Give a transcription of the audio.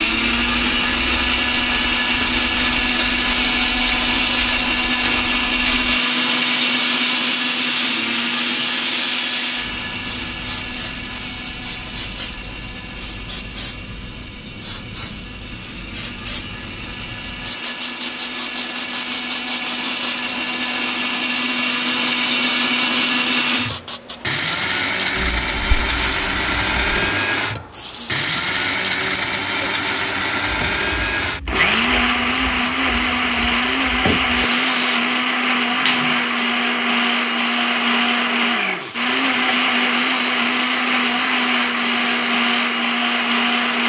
(no speech)